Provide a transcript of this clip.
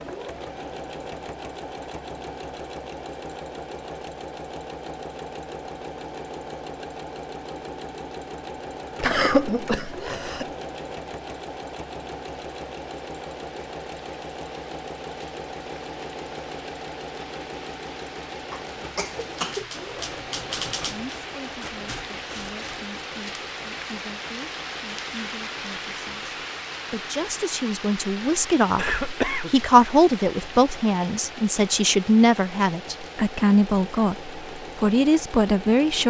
But just as she was going to whisk it off, he caught hold of it with both hands and said she should never have it. A cannibal god, for it is but a very short